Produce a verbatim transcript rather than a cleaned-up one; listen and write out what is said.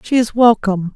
She is welcome.